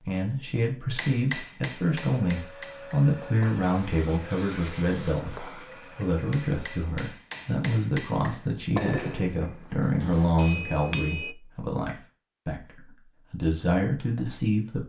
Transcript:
and she had perceived, at first only, on the clear round table covered with red vellum, a letter addressed to her. That was the cross that she had to take up during her long Calvary of a life factor. A desire to deceive the